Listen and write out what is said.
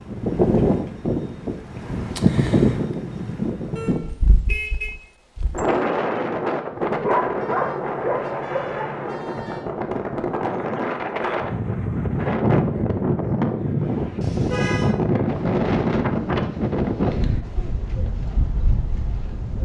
(no speech)